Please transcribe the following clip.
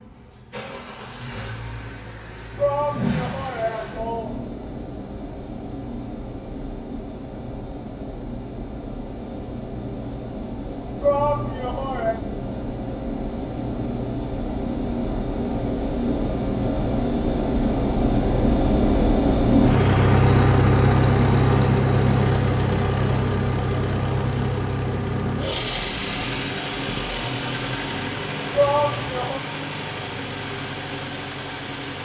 From come on, asshole. From your heart. From your heart.